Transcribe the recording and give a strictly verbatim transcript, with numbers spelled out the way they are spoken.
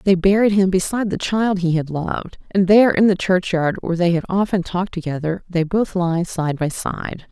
They buried him beside the child he had loved, and there in the churchyard where they had often talked together, they both lie side by side.